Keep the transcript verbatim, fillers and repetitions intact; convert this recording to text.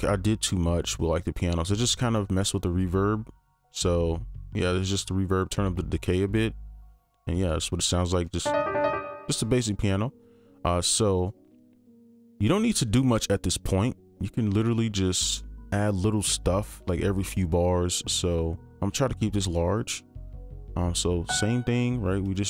I did too much with like the piano, so just kind of mess with the reverb. So yeah, there's just the reverb, turn up the decay a bit, and yeah, that's what it sounds like. Just just a basic piano. Uh so you don't need to do much at this point. You can literally just add little stuff like every few bars. So I'm trying to keep this large. Um so same thing, right? We just